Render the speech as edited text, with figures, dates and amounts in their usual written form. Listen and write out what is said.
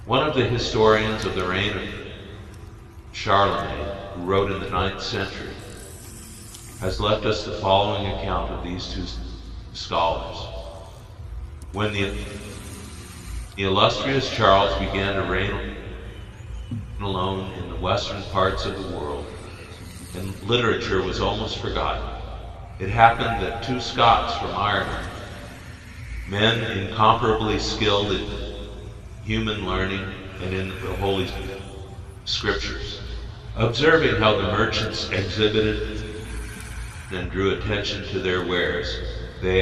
One of the historians of the reign of Charlemagne, who wrote in the 9th century, has left us the following account of these two scholars. When the illustrious Charles began to reign alone in the western parts of the world, and literature was almost forgotten, it happened that two Scots from Ireland, men incomparably skilled in human learning and in the Holy Scriptures, observing how the merchants exhibited and drew attention to their wares,